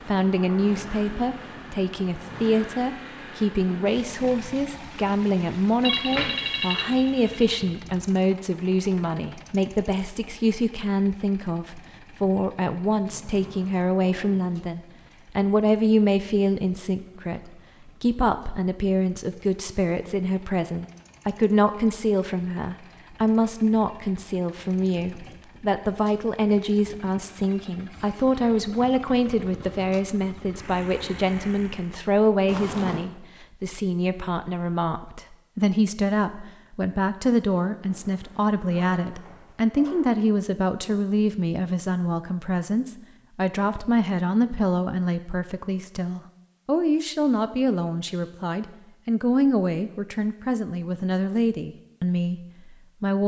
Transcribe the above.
founding a newspaper, taking a theatre, keeping racehorses, gambling at Monaco, are highly efficient as modes of losing money. Make the best excuse you can think of for at once taking her away from London, and whatever you may feel in secret, keep up an appearance of good spirits in her presence. I could not conceal from her, I must not conceal from you, that the vital energies are sinking. I thought I was well acquainted with the various methods by which a gentleman can throw away his money, the senior partner remarked. Then he stood up, went back to the door, and sniffed audibly at it, and thinking that he was about to relieve me of his unwelcome presence, I dropped my head on the pillow and lay perfectly still. "Oh, you shall not be alone," she replied, and going away, returned presently with another lady. And me, my